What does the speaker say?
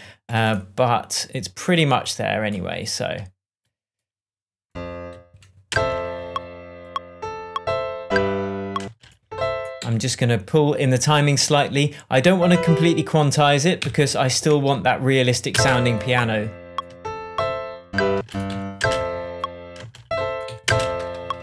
but it's pretty much there anyway, so. I'm just going to pull in the timing slightly. I don't want to completely quantize it because I still want that realistic sounding piano.